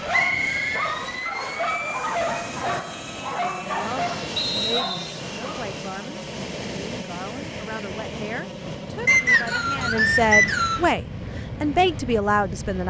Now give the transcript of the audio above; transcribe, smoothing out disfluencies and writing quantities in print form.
Around her wet hair, took me by the hand and said, "Wait," and begged to be allowed to spend the night.